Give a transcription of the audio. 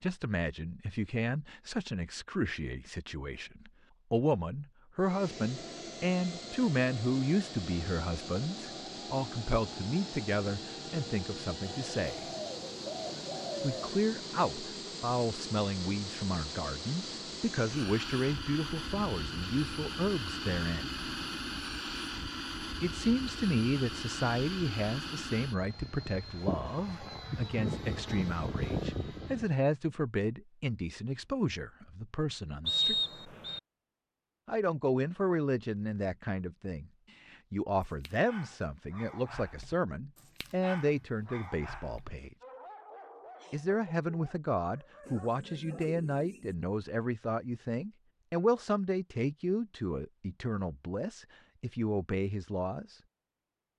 Just imagine, if you can, such an excruciating situation. A woman, her husband, and two men who used to be her husbands, all compelled to meet together and think of something to say. We clear out foul-smelling weeds from our garden because we wish to raise beautiful flowers and useful herbs therein. It seems to me that society has the same right to protect love against extreme outrage as it has to forbid indecent exposure of the person on the street. I don't go in for religion and that kind of thing. You offer them something that looks like a sermon, and they turn to the baseball page. Is there a heaven with a God who watches you day and night and knows every thought you think, and will someday take you to eternal bliss if you obey his laws?